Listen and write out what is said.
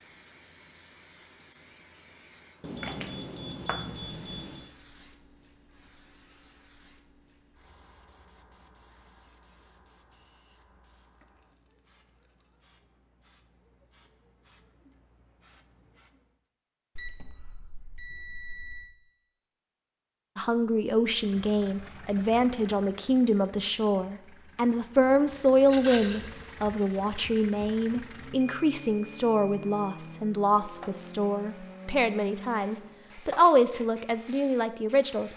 The hungry ocean gain advantage on the kingdom of the shore, and the firm soil win of the watery main, increasing store with loss, and loss with store, paired many times, but always to look as nearly like the originals